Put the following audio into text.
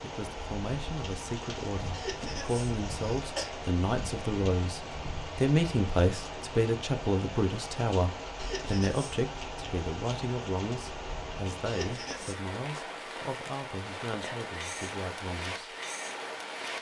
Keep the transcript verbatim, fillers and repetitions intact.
It was the formation of a secret order, calling themselves the Knights of the Rose. Their meeting place to be the chapel of the Brutus Tower, and their object to be the righting of wrongs, as they, said Miles, of Arthur his round table did right wrongs.